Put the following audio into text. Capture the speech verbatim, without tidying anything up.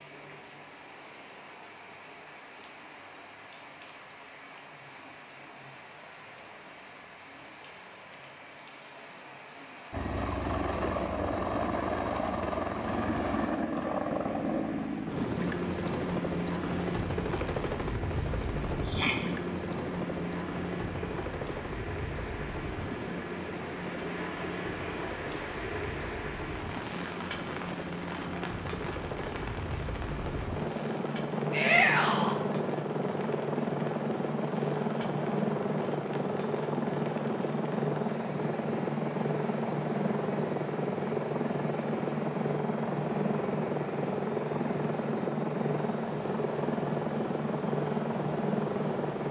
(no speech)